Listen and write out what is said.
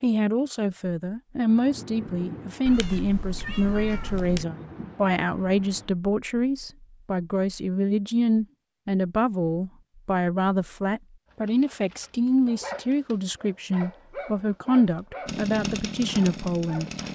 He had also further, and most deeply, offended the Empress Maria Theresa by outrageous debaucheries, by gross irreligion, and above all, by a rather flat, but in effect stingingly satirical description of her conduct about the partition of Poland.